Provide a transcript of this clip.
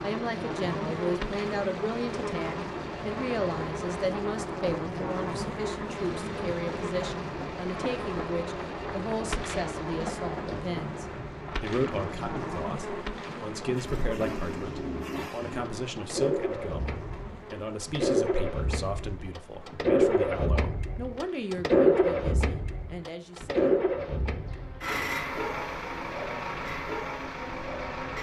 I am like a general who has planned out a brilliant attack and realizes that he must fail for want of sufficient troops to carry a position, on the taking of which the whole success of the assault depends. They wrote on cotton cloth, on skins prepared like parchment, on a composition of silk and gum, and on a species of paper, soft and beautiful, made from the aloe. No wonder you're going to be busy, and as you say...